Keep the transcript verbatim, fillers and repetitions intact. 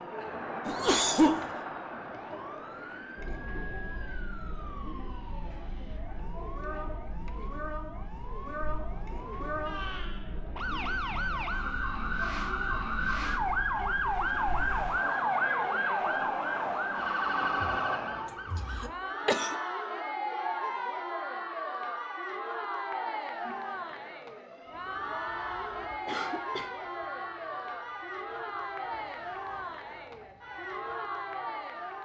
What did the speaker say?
(no speech)